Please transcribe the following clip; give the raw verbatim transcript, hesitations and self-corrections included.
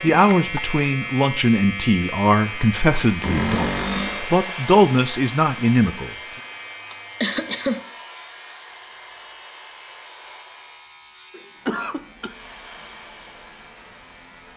The hours between luncheon and tea are confessedly dull, but dullness is not inimical.